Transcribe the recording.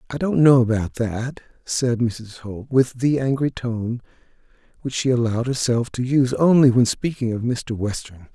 "I don't know about that," said Mrs. Holt, with the angry tone which she allowed herself to use only when speaking of Mr. Western.